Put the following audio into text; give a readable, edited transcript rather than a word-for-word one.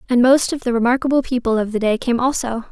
And most of the remarkable people of the day came also.